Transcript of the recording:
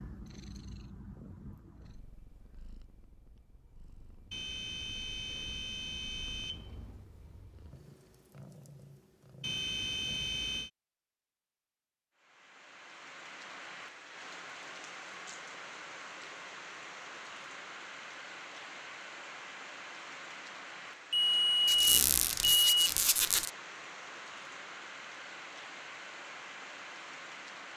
(no speech)